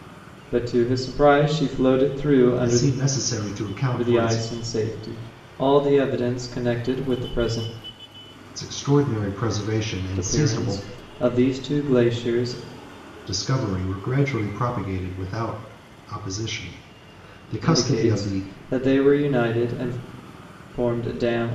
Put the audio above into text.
But to his surprise, she floated through under the ice in safety. All the evidence connected with the present extraordinary preservation and seasonable of these two glaciers discovery were gradually propagated without opposition. The custody of that they were united and formed a dam